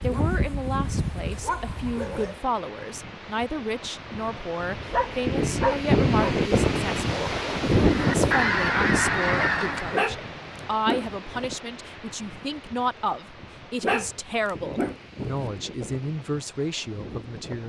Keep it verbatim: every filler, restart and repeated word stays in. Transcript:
There were, in the last place, a few good followers, neither rich nor poor, famous nor yet remarkably successful, who was friendly on the score of good fellowship. I have a punishment which you think not of. It is terrible. Knowledge is an inverse ratio of material